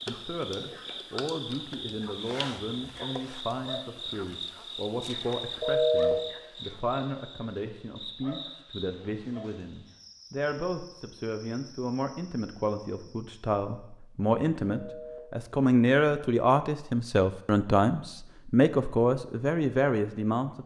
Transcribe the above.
And further, all beauty is in the long run only fineness of truth, or what we call expressing, the finer accommodation of speech to that vision within. They are both subservient to a more intimate quality of good style, more intimate, as coming nearer to the artist himself. Current times make, of course, very various demands